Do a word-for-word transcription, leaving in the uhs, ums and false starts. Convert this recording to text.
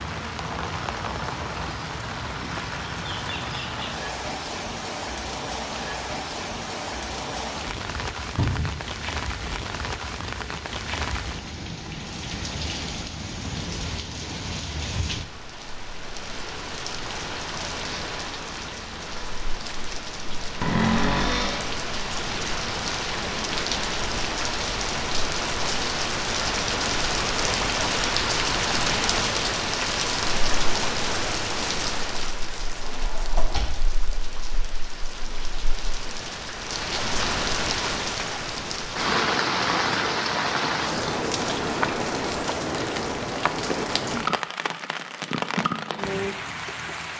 (no speech)